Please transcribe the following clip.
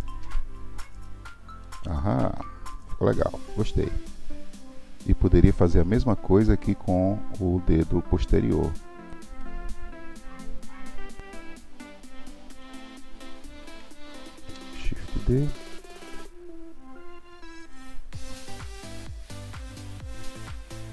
Aham, ficou legal, gostei. E poderia fazer a mesma coisa aqui com o dedo posterior. Shift D.